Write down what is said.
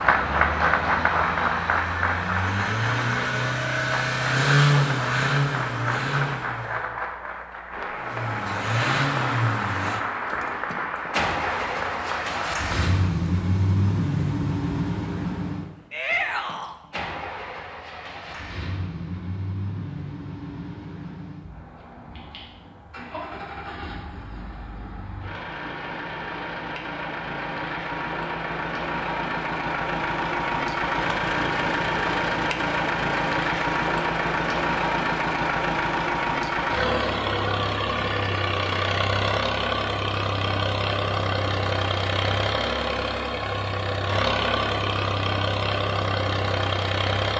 (no speech)